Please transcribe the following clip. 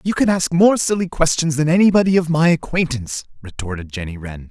You can ask more silly questions than anybody of my acquaintance, retorted Jenny Wren.